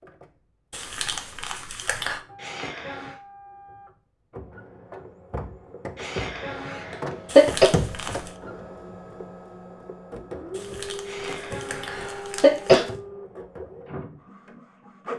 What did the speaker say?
(no speech)